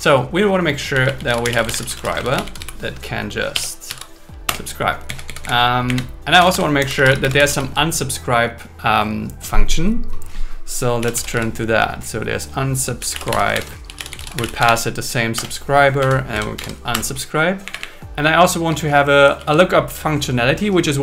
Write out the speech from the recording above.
So we want to make sure that we have a subscriber that can just subscribe. And I also want to make sure that there's some unsubscribe function. So let's turn to that. So there's unsubscribe. We pass it the same subscriber and we can unsubscribe. And I also want to have a lookup functionality, which is